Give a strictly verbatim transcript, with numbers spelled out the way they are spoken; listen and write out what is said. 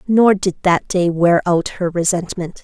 nor did that day wear out her resentment.